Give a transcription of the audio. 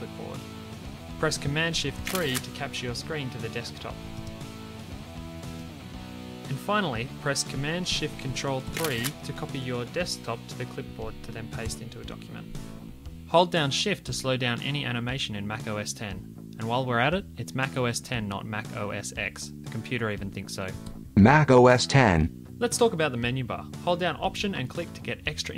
clipboard. Press Command-Shift-3 to capture your screen to the desktop. And finally, press Command-Shift-Control-3 to copy your desktop to the clipboard to then paste into a document. Hold down Shift to slow down any animation in Mac OS X. And while we're at it, it's Mac OS X, not Mac OS X. The computer even thinks so. Mac OS X. Let's talk about the menu bar. Hold down Option and click to get extra